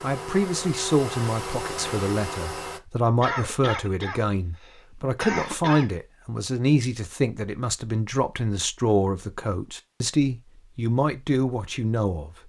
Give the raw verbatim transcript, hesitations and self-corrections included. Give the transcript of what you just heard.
I had previously sought in my pockets for the letter, that I might refer to it again, but I could not find it, and was uneasy to think that it must have been dropped in the straw of the coat. Misty, you might do what you know of.